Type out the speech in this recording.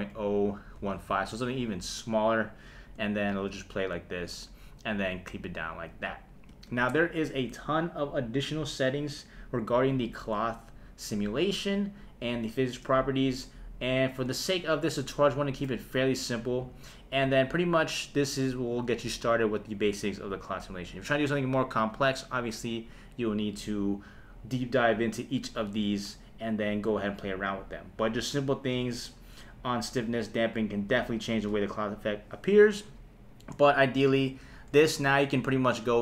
0.015, so something even smaller, and then it'll just play like this, and then keep it down like that. Now there is a ton of additional settings regarding the cloth simulation and the physics properties, and for the sake of this tutorial, I want to keep it fairly simple, and then pretty much this will get you started with the basics of the cloth simulation. If you're trying to do something more complex, obviously you'll need to deep dive into each of these and then go ahead and play around with them. But just simple things on stiffness, damping can definitely change the way the cloth effect appears. But ideally, this now you can pretty much go